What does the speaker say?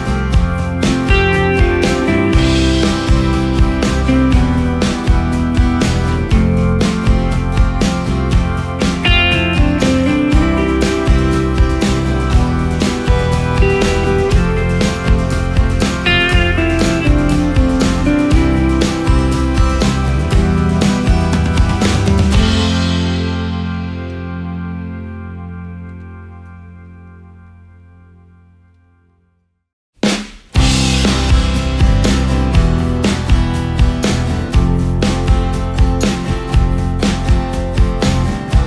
(no speech)